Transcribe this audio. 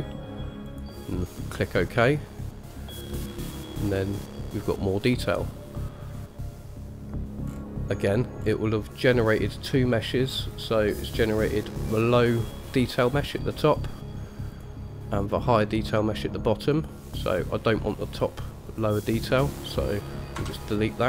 And click OK. And then we've got more detail. Again, it will have generated 2 meshes, so it's generated the low detail mesh at the top and the high detail mesh at the bottom. So I don't want the top lower detail, so I'll just delete that.